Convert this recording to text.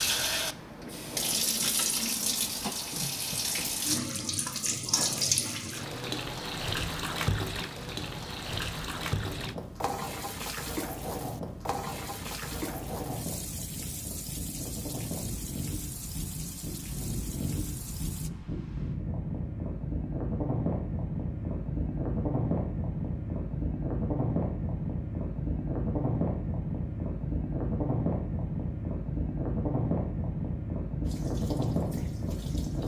(no speech)